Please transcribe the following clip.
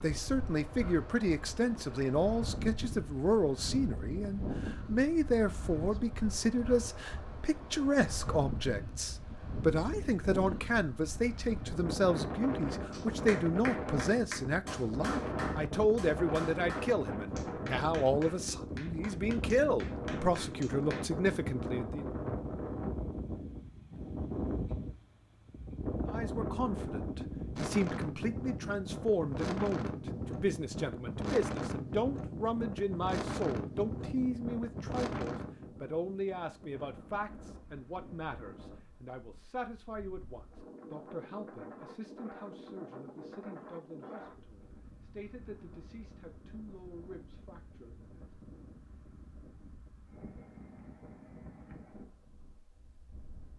They certainly figure pretty extensively in all sketches of rural scenery, and may therefore be considered as picturesque objects. But I think that on canvas they take to themselves beauties which they do not possess in actual life. I told everyone that I'd kill him, and now all of a sudden he's being killed. The prosecutor looked significantly at the eyes were confident. He seemed completely transformed in a moment. To business, gentlemen, to business, and don't rummage in my soul. Don't tease me with trifles, but only ask me about facts and what matters, and I will satisfy you at once. Dr. Halpin, assistant house surgeon of the City of Dublin Hospital, stated that the deceased had 2 lower ribs fractured.